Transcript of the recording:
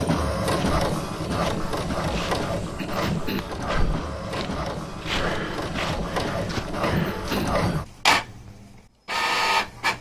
(no speech)